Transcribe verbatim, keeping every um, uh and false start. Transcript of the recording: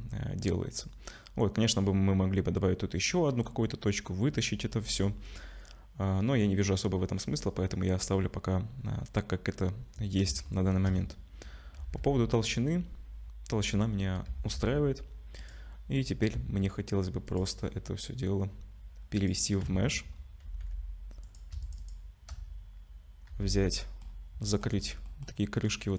делается. Вот, конечно, мы могли бы добавить тут еще одну какую-то точку, вытащить это все, но я не вижу особо в этом смысла, поэтому я оставлю пока так, как это есть на данный момент. По поводу толщины, толщина меня устраивает, и теперь мне хотелось бы просто это все дело перевести в Mesh, взять, закрыть такие крышки вот